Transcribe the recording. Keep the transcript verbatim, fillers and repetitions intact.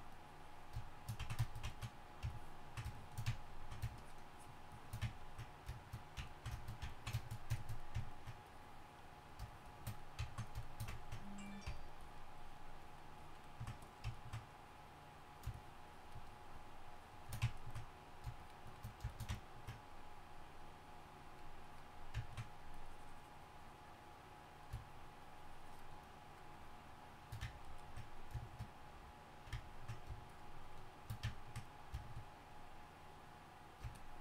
(no speech)